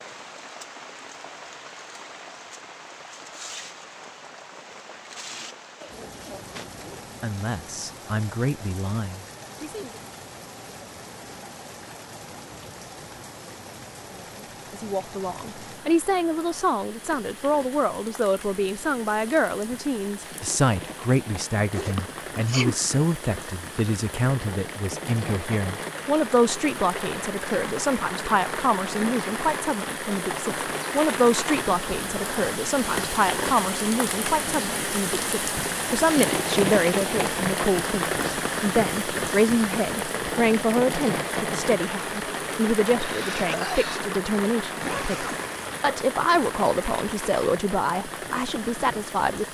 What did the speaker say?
Unless I'm greatly lying. As he walked along, and he sang a little song that sounded for all the world as though it were being sung by a girl in her teens. The sight greatly staggered him, and he was so affected that his account of it was incoherent. One of those street blockades had occurred that sometimes tie up commerce and movement quite suddenly in the big city. For some minutes she buried her face in her cold fingers, and then, raising her head, rang for her attendants with a steady hand, and with a gesture betraying a fixed determination to take it. But if I were called upon to sell or to buy, I should be satisfied with